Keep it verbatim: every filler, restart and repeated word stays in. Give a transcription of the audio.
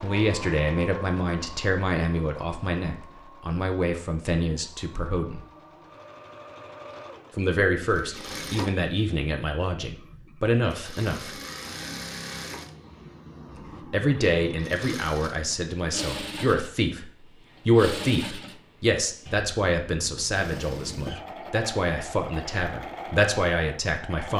Only yesterday I made up my mind to tear my amulet off my neck on my way from Fenjes to Perhoden. From the very first, even that evening at my lodging. But enough, enough. Every day and every hour I said to myself, "You're a thief. You're a thief. Yes, that's why I've been so savage all this month. That's why I fought in the tavern. That's why I attacked my father."